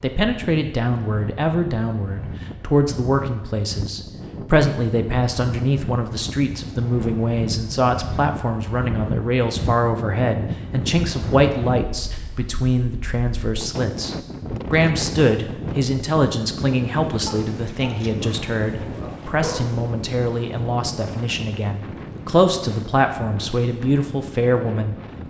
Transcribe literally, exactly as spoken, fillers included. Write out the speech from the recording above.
They penetrated downward, ever downward, towards the working places. Presently they passed underneath one of the streets of the moving ways, and saw its platforms running on their rails far overhead, and chinks of white lights between the transverse slits. Graham stood, his intelligence clinging helplessly to the thing he had just heard, pressed him momentarily, and lost definition again. Close to the platform swayed a beautiful fair woman,